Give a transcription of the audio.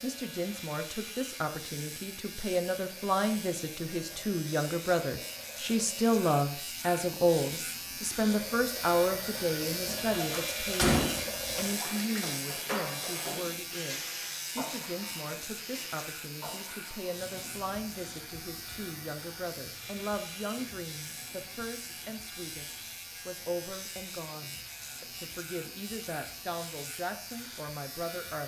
Mr. Dinsmore took this opportunity to pay another flying visit to his 2 younger brothers. She still loved, as of old, to spend the first hour of the day in the study of its pages and in communion with him whose word it is. Mr. Dinsmore took this opportunity to pay another flying visit to his 2 younger brothers, and love's young dream, the first and sweetest, was over and gone. To forgive either that scoundrel Jackson or my brother Arthur.